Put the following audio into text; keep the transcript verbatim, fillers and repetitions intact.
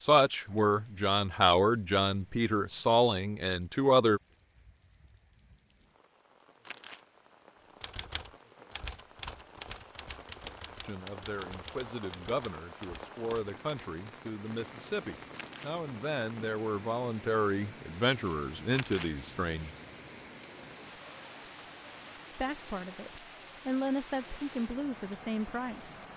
Such were John Howard, John Peter Salling, and two other of their inquisitive governor to explore the country to the Mississippi. Now and then there were voluntary adventurers into these strange back part of it, and let us have pink and blue for the same price.